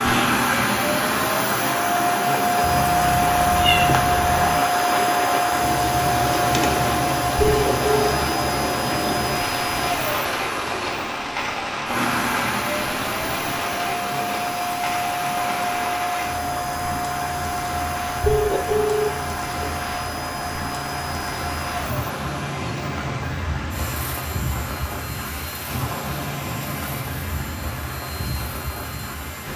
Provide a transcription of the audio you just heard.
(no speech)